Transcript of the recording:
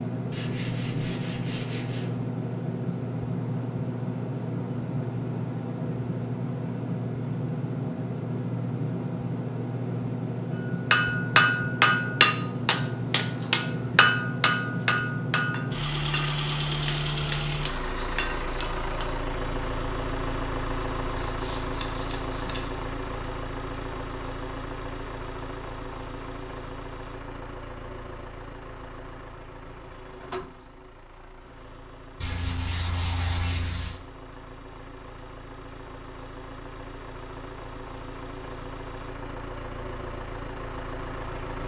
(no speech)